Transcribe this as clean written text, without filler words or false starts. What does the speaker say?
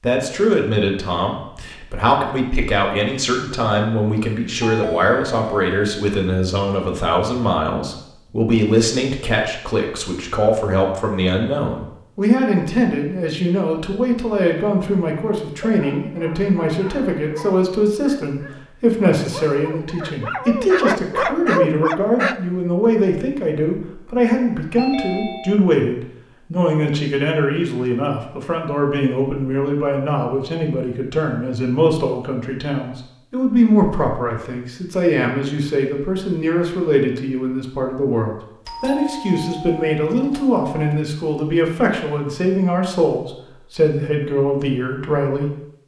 That's true, admitted Tom. But how can we pick out any certain time when we can be sure that wireless operators within a zone of 1,000 miles will be listening to catch clicks which call for help from the unknown? We had intended, as you know, to wait till I had gone through my course of training and obtained my certificate so as to assist them, if necessary, in the teaching. It did just occur to me to regard you in the way they think I do, but I hadn't begun to. Jude waited, knowing that she could enter easily enough, the front door being opened merely by a knob which anybody could turn, as in most old country towns. It would be more proper, I think, since I am, as you say, the person nearest related to you in this part of the world. That excuse has been made a little too often in this school to be effectual in saving our souls, said the head girl of the year dryly.